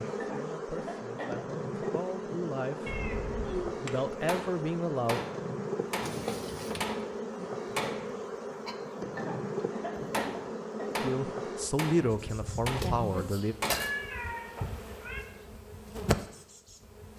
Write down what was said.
fall through life without ever being allowed feel so little can a foreign power deliver.